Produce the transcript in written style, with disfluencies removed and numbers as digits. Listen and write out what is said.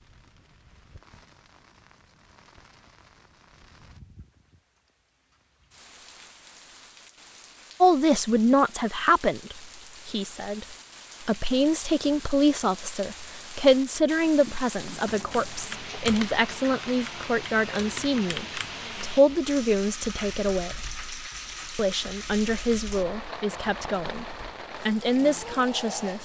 All this would not have happened, he said. A painstaking police officer, considering the presence of a corpse in his Excellency's courtyard unseemly, told the dragoons to take it away. Under his rule is kept going, and in this consciousness